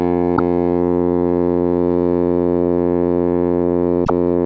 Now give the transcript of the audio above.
(no speech)